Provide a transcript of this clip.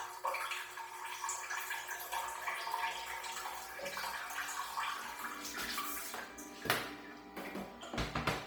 (no speech)